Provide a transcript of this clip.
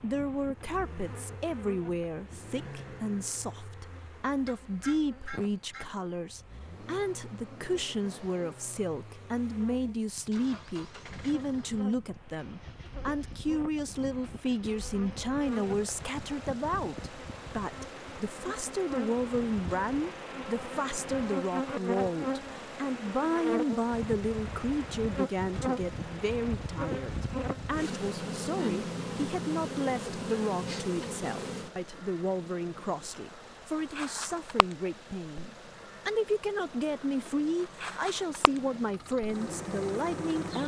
There were carpets everywhere, thick and soft, and of deep, rich colors, and the cushions were of silk and made you sleepy even to look at them, and curious little figures in china were scattered about. But the faster the Wolverine ran, the faster the rock rolled, and by the little creature began to get very tired, and was sorry he had not left the rock to itself, cried the Wolverine crossly, for it was suffering great pain. And if you cannot get me free, I shall see what my friends, the lightning and